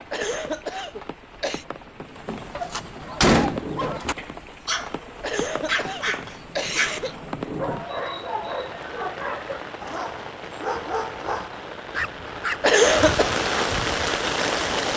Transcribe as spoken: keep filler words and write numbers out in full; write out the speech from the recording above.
(no speech)